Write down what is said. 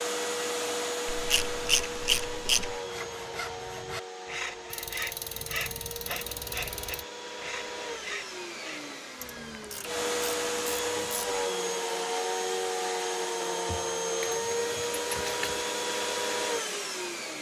(no speech)